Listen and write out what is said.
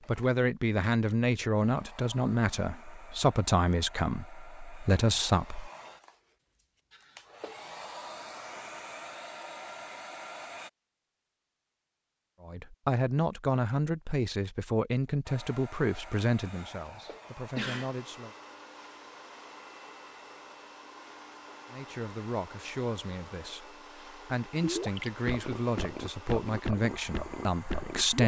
But whether it be the hand of nature or not does not matter. Supper time is come. Let us sup. I had not gone 100 paces before incontestable proofs presented themselves. The professor nodded slowly. The nature of the rock assures me of this, and instinct agrees with logic to support my conviction. Extend